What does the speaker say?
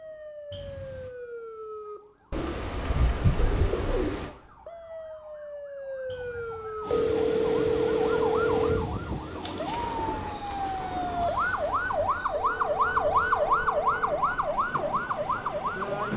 (no speech)